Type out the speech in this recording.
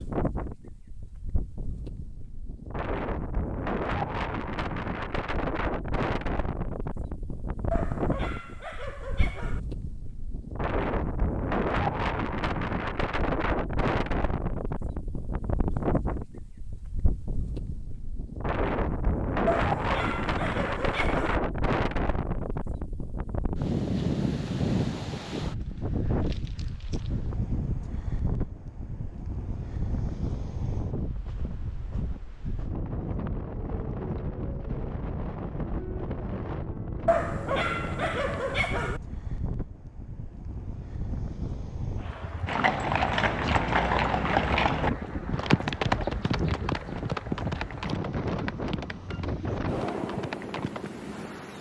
(no speech)